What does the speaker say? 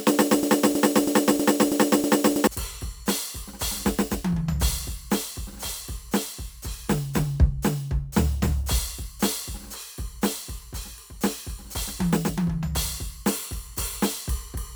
(no speech)